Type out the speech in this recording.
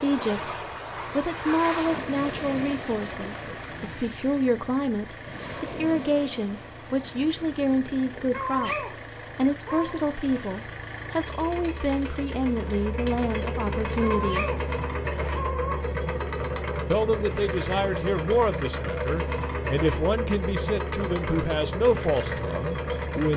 Egypt, with its marvelous natural resources, its peculiar climate, its irrigation, which usually guarantees good crops, and its versatile people, has always been preeminently the land of opportunity. Tell them that they desire to hear more of this matter, and if one can be sent to them who has no false tongue,